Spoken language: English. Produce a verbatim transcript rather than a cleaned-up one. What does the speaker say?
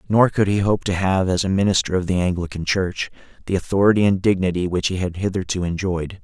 Nor could he hope to have, as a minister of the Anglican Church, the authority and dignity which he had hitherto enjoyed.